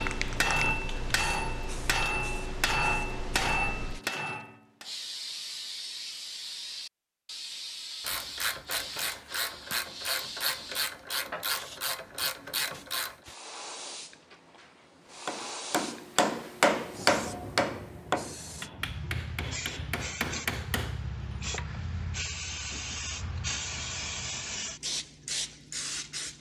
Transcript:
(no speech)